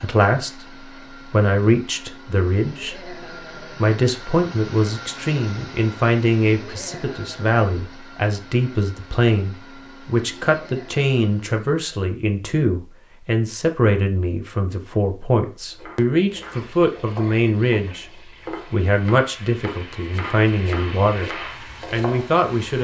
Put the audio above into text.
At last, when I reached the ridge, my disappointment was extreme in finding a precipitous valley as deep as the plain, which cut the chain transversely in two, and separated me from the 4 points. We reached the foot of the main ridge. We had much difficulty in finding any water, and we thought we should